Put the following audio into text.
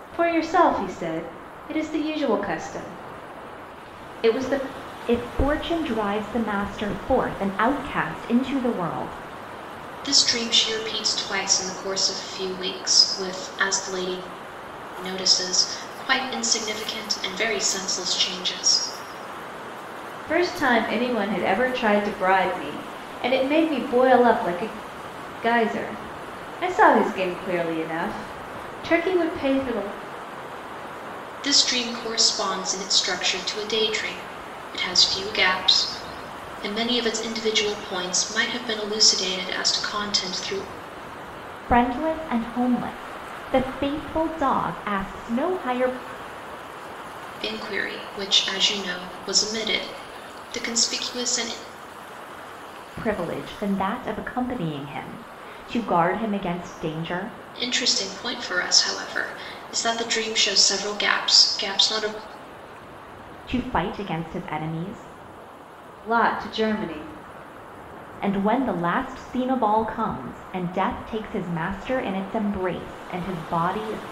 For yourself, he said, it is the usual custom. If fortune drives the master forth, an outcast, into the world. This dream she repeats twice in the course of a few weeks, with, as the lady notices, quite insignificant and very senseless changes. First time anyone had ever tried to bribe me, and it made me boil up like a geyser. I saw his game clearly enough. Turkey would pay for the... This dream corresponds in its structure to a daydream. It has few gaps, and many of its individual points might have been elucidated as to content through... Friendless and homeless, the faithful dog asks no higher... inquiry, which, as you know, was omitted. The conspicuous and... privilege than that of accompanying him, to guard him against danger. Interesting point for us, however, is that the dream shows several gaps not of... to fight against his enemies. Lot to Germany. And when the last scene of all comes, and death takes his master in its embrace, and his body is